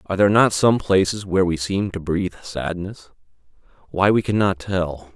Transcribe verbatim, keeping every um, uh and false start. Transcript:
Are there not some places where we seem to breathe sadness? Why we cannot tell.